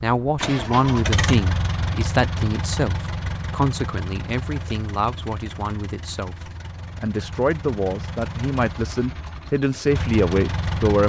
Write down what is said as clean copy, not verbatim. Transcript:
Now what is one with a thing is that thing itself. Consequently, everything loves what is one with itself. And destroyed the walls that he might listen, hidden safely away, over a